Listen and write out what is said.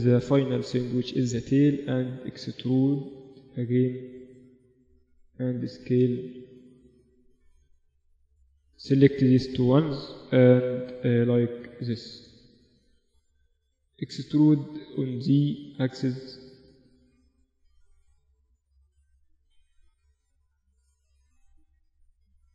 the final thing, which is the tail, and extrude again and scale. Select these two ones and like this. Extrude on the axis.